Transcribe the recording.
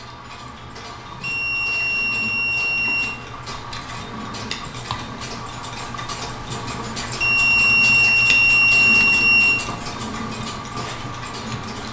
(no speech)